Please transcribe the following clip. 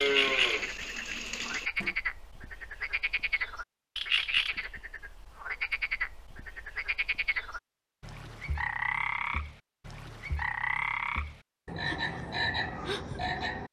(no speech)